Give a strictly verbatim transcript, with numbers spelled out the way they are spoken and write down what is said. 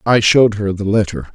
I showed her the letter.